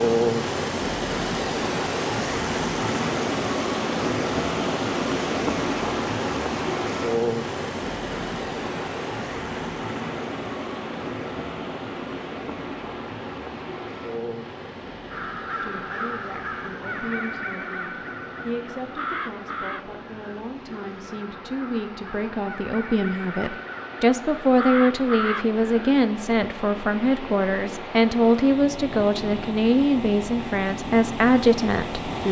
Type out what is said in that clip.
He accepted the gospel, but for a long time seemed too weak to break off the opium habit. Just before they were to leave, he was again sent for from headquarters and told he was to go to the Canadian base in France as adjutant.